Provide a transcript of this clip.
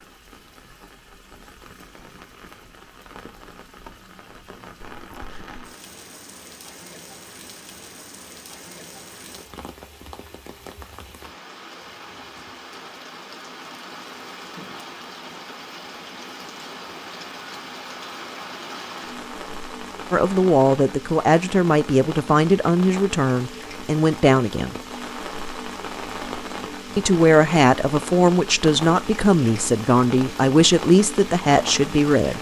Of the wall that the coadjutor might be able to find it on his return, and went down again. To wear a hat of a form which does not become me, said Gondy. I wish at least that the hat should be red.